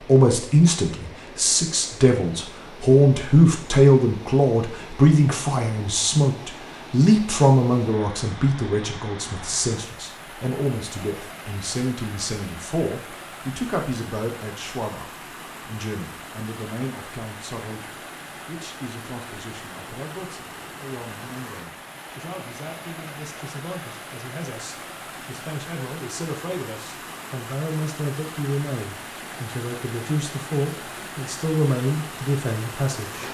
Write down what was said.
Almost instantly, 6 devils, horned, hoofed, tailed, and clawed, breathing fire and smoke, leaped from among the rocks and beat the wretched goldsmith senseless and almost to death. In 1774, he took up his abode at Schwabach in Germany under the name of Count Zarold, which is a transposition of Radbotsen. Is that even a disadvantage? Because he has us, the Spanish admiral, is still afraid of us. And Baronmaster of victory remained, until at the Bluetooth the Fort, it still remained to defend the passage.